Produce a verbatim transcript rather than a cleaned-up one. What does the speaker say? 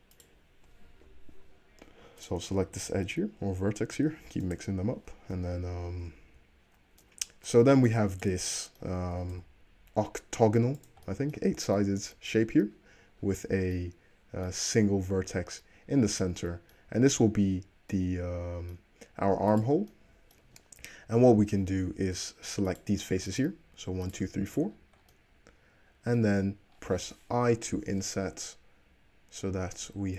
So I'll select this edge here, or vertex here, keep mixing them up. And then, um, so then we have this um, octagonal, I think, eight-sided shape here with a, a single vertex in the center. And this will be the um, our armhole. And what we can do is select these faces here. So one, two, three, four. And then press I to inset so that we